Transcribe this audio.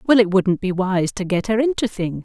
Well, it wouldn't be wise to get her into things.